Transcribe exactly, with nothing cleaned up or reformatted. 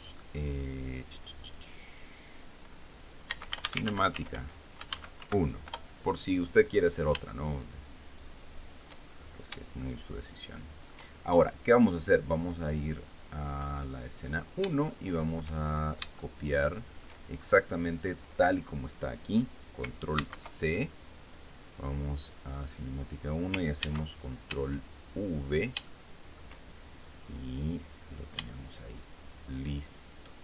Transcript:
eh, cinemática uno, por si usted quiere hacer otra, ¿no? Pues que es muy su decisión. Ahora, ¿qué vamos a hacer? Vamos a ir a la escena uno y vamos a copiar exactamente tal y como está aquí. Control C. Vamos a cinemática uno y hacemos control V. Y lo tenemos ahí. Listo.